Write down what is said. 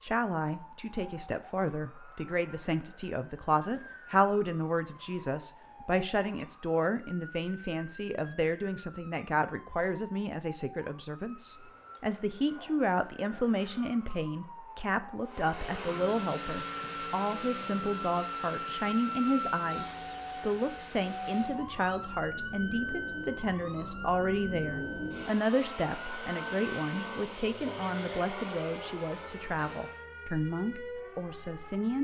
Shall I, to take a step farther, degrade the sanctity of the closet, hallowed in the words of Jesus, by shutting its door in the vain fancy of there doing something that God requires of me as a sacred observance? As the heat drew out the inflammation and pain, Cap looked up at the little helper, all his simple dog heart shining in his eyes. The look sank into the child's heart and deepened the tenderness already there. Another step, and a great one, was taken on the blessed road she was to travel. Turned monk, or Socinian,